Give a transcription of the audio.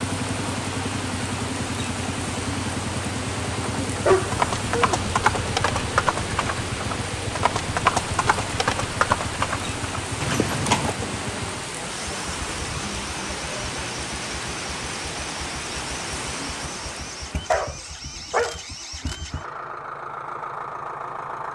(no speech)